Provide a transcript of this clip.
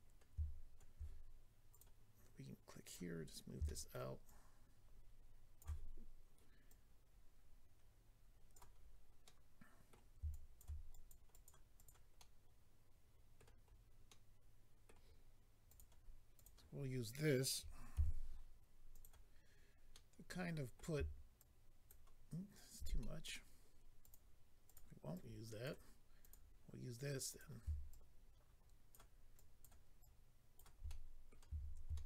We can click here, just move this out. We'll use this to kind of put, it's too much. We won't use that. We'll use this then.